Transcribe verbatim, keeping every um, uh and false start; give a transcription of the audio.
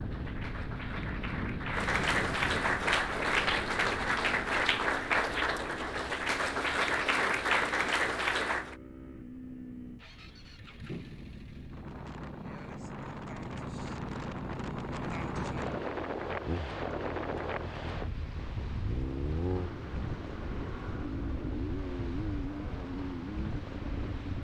(no speech)